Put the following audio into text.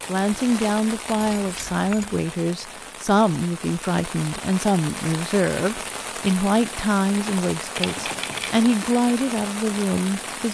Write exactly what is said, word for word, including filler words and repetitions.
glancing down the file of silent waiters, some looking frightened and some reserved, in white ties and waistcoats, and he glided out of the room, his